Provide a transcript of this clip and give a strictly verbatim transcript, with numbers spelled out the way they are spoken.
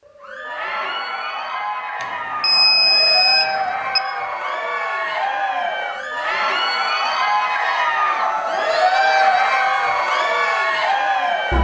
(no speech)